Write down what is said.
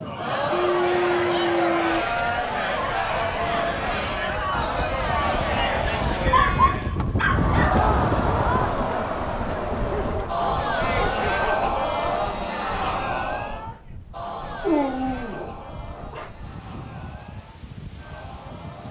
(no speech)